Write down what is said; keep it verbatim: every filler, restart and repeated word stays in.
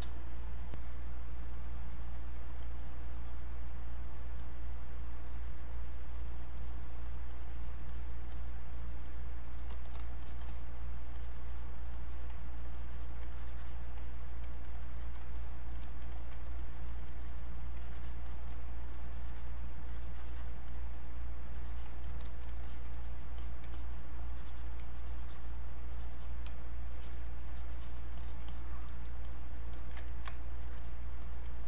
(no speech)